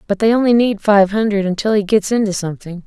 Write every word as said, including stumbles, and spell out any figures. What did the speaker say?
But they only need five hundred until he gets into something.